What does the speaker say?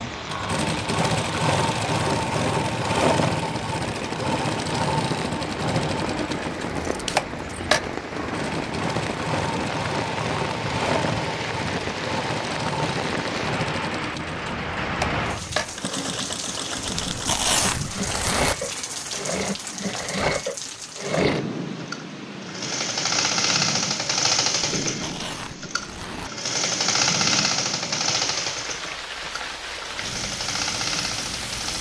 (no speech)